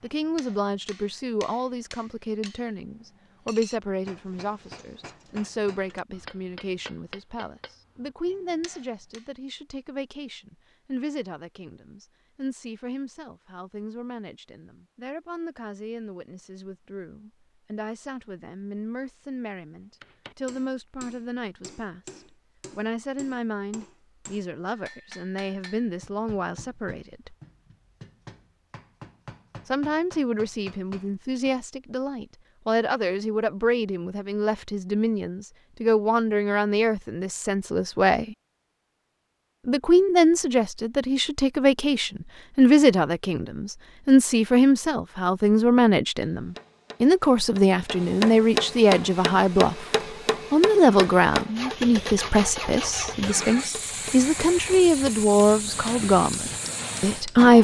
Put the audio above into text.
The king was obliged to pursue all these complicated turnings, or be separated from his officers, and so break up his communication with his palace. The queen then suggested that he should take a vacation and visit other kingdoms, and see for himself how things were managed in them. Thereupon the Kazi and the witnesses withdrew, and I sat with them in mirth and merriment, till the most part of the night was past, when I said in my mind, "These are lovers, and they have been this long while separated." Sometimes he would receive him with enthusiastic delight, while at others he would upbraid him with having left his dominions to go wandering around the earth in this senseless way. The queen then suggested that he should take a vacation and visit other kingdoms, and see for himself how things were managed in them. In the course of the afternoon they reached the edge of a high bluff. On the level ground, beneath this precipice of the Sphinx, is the country of the dwarves called Gauntlet. I